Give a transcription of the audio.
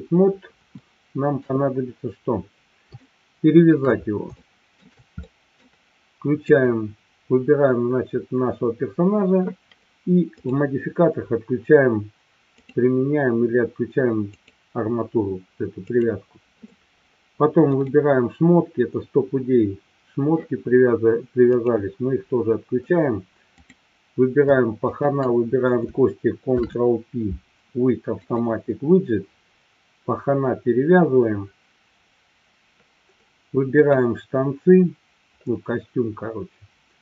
мод, нам понадобится что? Перевязать его. Включаем, выбираем, значит, нашего персонажа и в модификаторах отключаем, применяем или отключаем арматуру, эту привязку. Потом выбираем шмотки, это 100 пудей. Шмотки привязались, мы их тоже отключаем. Выбираем пахана, выбираем кости, Ctrl-P, With Automatic Widget. Пахана перевязываем. Выбираем штанцы, ну, костюм, короче.